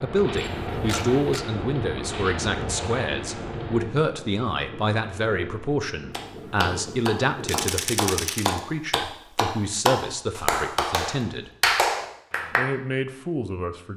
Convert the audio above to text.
A building whose doors and windows were exact squares would hurt the eye by that very proportion, as ill-adapted to the figure of a human creature for whose service the fabric was intended. They have made fools of us for